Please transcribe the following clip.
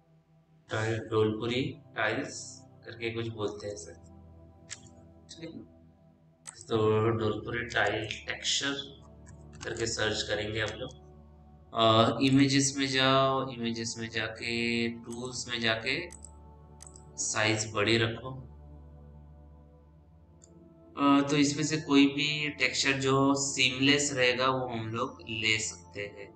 Dholpuri tiles करके कुछ बोलते हैं सर, ठीक है। तो ढोलपुरी टाइल टेक्सचर करके सर्च करेंगे आप लोग। इमेजेस में जाओ, इमेजेस में जाके टूल्स में जाके साइज बड़ी रखो। तो इसमें से कोई भी टेक्सचर जो सीमलेस रहेगा वो हम लोग ले सकते हैं।